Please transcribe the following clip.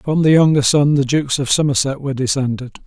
From the younger son the Dukes of Somerset were descended.